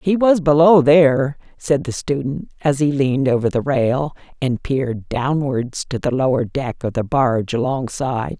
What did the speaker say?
"He was below there," said the student as he leaned over the rail and peered downwards to the lower deck of the barge alongside.